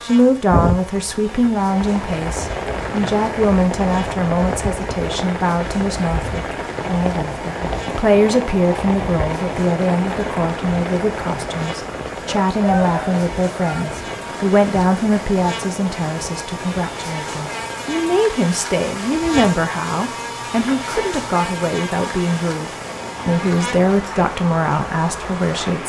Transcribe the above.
She moved on with her sweeping, lounging pace, and Jack Wilmington, after a moment's hesitation, bowed to Miss Northwick and they left her. The players appeared from the grove at the other end of the court in their vivid costumes, chatting and laughing with their friends, who went down from the piazzas and terraces to congratulate them. "You made him stay, you remember how, and he couldn't have got away without being rude." And who was there with Dr. Morrell asked her where she had